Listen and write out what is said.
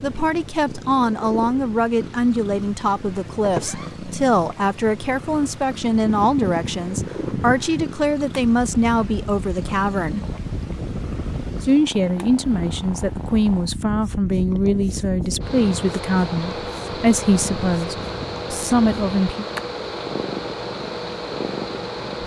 The party kept on along the rugged, undulating top of the cliffs, till, after a careful inspection in all directions, Archie declared that they must now be over the cavern. Soon she had intimations that the Queen was far from being really so displeased with the Cardinal, as he supposed, summit of impudence.